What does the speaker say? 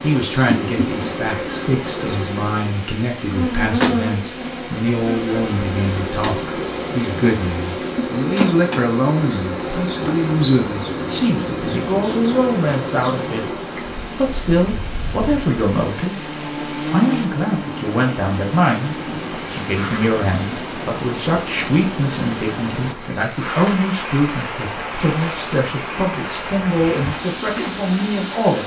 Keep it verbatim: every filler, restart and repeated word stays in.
He was trying to get these facts fixed in his mind and connected with past events when the old woman began to talk. He's a good man. You leave liquor alone and the place will leave him good. Seems to take all the romance out of it. But still, whatever your motive, I am glad that you went down that mine. She gave me your hand, but with such sweetness and dignity that I could almost feel that this afterwards there's a public scandal and it's refreshing for me and all of